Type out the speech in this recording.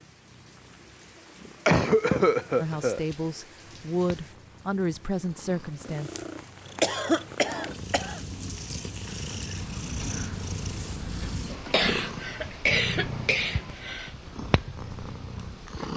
Warehouse stables, wood, under his present circumstance.